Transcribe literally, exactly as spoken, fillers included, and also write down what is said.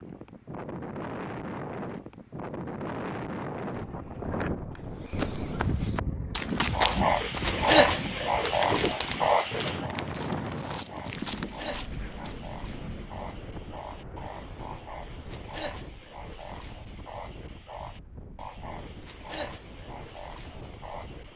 (no speech)